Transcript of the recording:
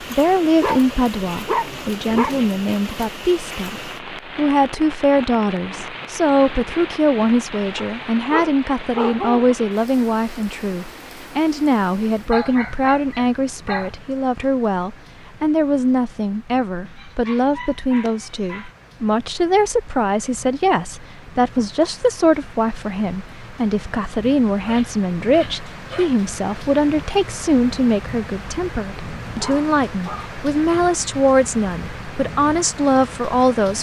There lived in Padua a gentleman named Battista, who had 2 fair daughters. So Petruchio won his wager, and had in Catherine always a loving wife and true. And now he had broken her proud and angry spirit, he loved her well, and there was nothing, ever, but love between those 2. Much to their surprise, he said yes, that was just the sort of wife for him, and if Catherine were handsome and rich, he himself would undertake soon to make her good-tempered, to enlighten, with malice towards none, but honest love for all those